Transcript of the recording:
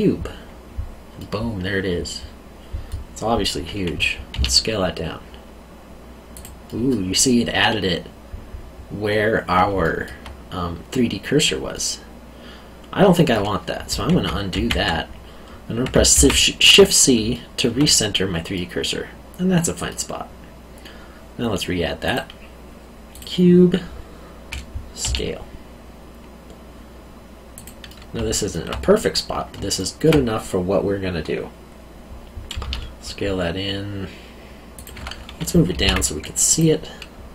cube. Boom, there it is. It's obviously huge. Let's scale that down. Ooh, you see it added it where our 3D cursor was. I don't think I want that, so I'm going to undo that. I'm going to press Shift-C to recenter my 3D cursor, and that's a fine spot. Now let's re-add that. Cube, scale. Now this isn't a perfect spot, but this is good enough for what we're going to do. Scale that in. Let's move it down so we can see it.